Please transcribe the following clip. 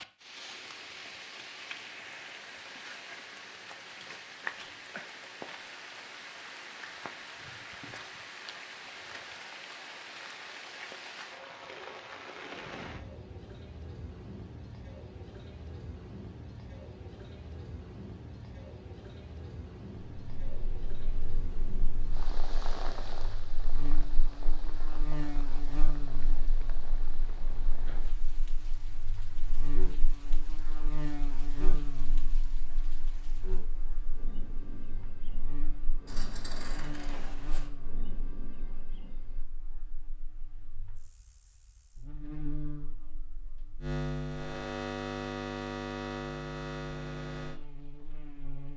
(no speech)